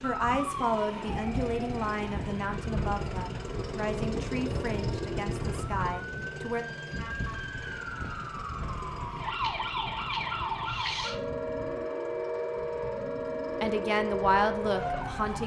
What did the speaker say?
Her eyes followed the undulating line of the mountain above them, rising tree-fringed against the sky, to where... And again the wild look of haunting